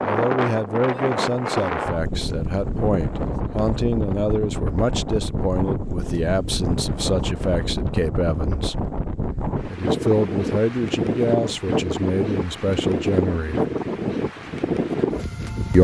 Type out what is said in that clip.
Although we had very good sunset effects at Hut Point, Ponting and others were much disappointed with the absence of such effects at Cape Evans. It is filled with hydrogen gas, which is made in a special generator.